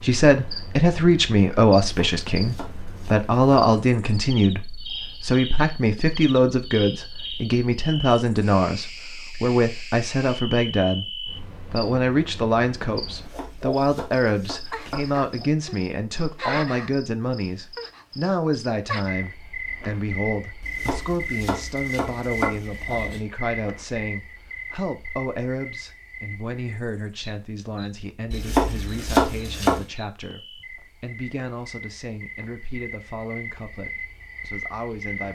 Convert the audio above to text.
She said, "It hath reached me, O auspicious king, that Ala al-Din continued. So he packed me 50 loads of goods, and gave me 10,000 dinars, wherewith I set out for Baghdad. But when I reached the Lion's Copse, the wild Arabs came out against me, and took all my goods and monies. Now is thy time." And behold, a scorpion stung the Badawi in the paw, and he cried out, saying, "Help, O Arabs!" And when he heard her chant these lines, he ended his recitation of the chapter, and began also to sing, and repeated the following couplet, which was always in thy